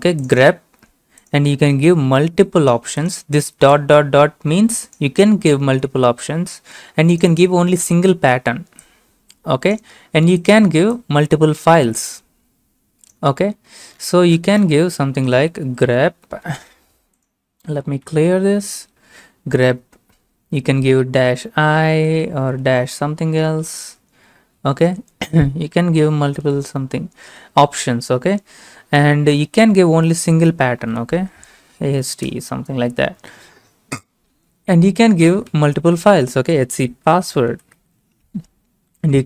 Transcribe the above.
Okay, grep, and you can give multiple options. This ... means you can give multiple options, and you can give only single pattern. Okay, and you can give multiple files. Okay, so you can give something like grep. Let me clear this. Grep, you can give -i or something else. Okay, you can give multiple something options. Okay, and you can give only single pattern. Okay, AST, something like that, and you can give multiple files. Okay, etc password, and you